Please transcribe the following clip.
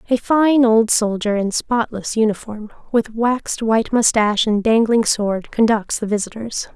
A fine old soldier in spotless uniform, with waxed white mustache and dangling sword, conducts the visitors.